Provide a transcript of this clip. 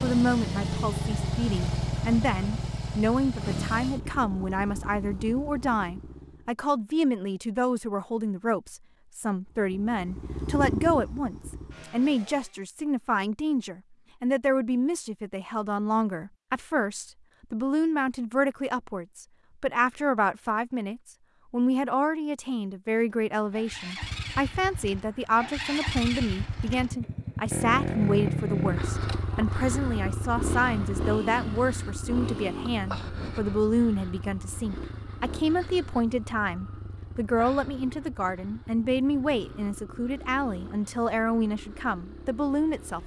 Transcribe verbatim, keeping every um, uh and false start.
For the moment my pulse ceased beating, and then, knowing that the time had come when I must either do or die, I called vehemently to those who were holding the ropes, some thirty men, to let go at once, and made gestures signifying danger, and that there would be mischief if they held on longer. At first, the balloon mounted vertically upwards, but after about five minutes, when we had already attained a very great elevation, I fancied that the objects on the plain beneath began to... I sat and waited for the worst, and presently I saw signs as though that worst were soon to be at hand, for the balloon had begun to sink. I came at the appointed time. The girl let me into the garden and bade me wait in a secluded alley until Arowhena should come. The balloon itself